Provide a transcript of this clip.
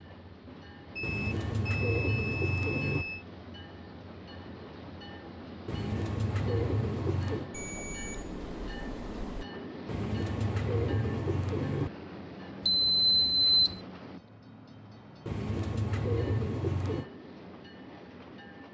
(no speech)